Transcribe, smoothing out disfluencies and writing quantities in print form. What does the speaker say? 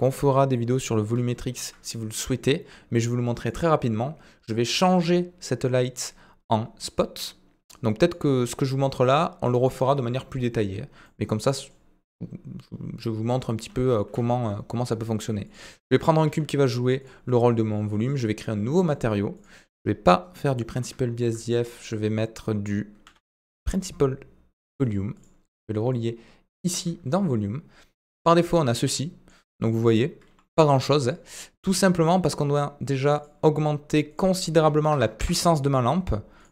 On fera des vidéos sur le volumétrix si vous le souhaitez, mais je vais vous le montrer très rapidement. Je vais changer cette light en spot. Donc peut-être que ce que je vous montre là, on le refera de manière plus détaillée. Mais comme ça, je vous montre un petit peu comment ça peut fonctionner. Je vais prendre un cube qui va jouer le rôle de mon volume. Je vais créer un nouveau matériau. Je ne vais pas faire du Principal BSDF. Je vais mettre du Principal Volume. Je vais le relier ici dans Volume. Par défaut, on a ceci. Donc vous voyez, pas grand-chose. Tout simplement parce qu'on doit déjà augmenter considérablement la puissance de ma lampe.